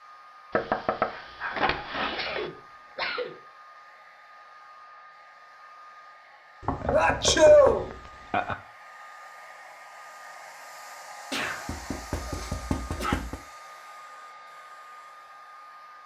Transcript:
Achoo!